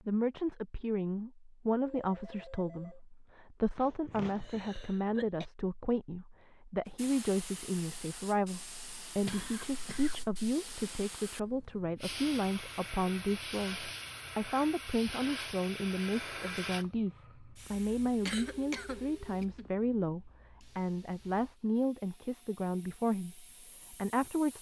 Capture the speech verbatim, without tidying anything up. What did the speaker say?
The merchants appearing, one of the officers told them, "The Sultan our master has commanded us to acquaint you that he rejoices in your safe arrival, and beseeches each of you to take the trouble to write a few lines upon this scroll. I found the prince on his throne in the midst of the grandees. I made my obeisance three times very low, and at last kneeled and kissed the ground before him, and afterwards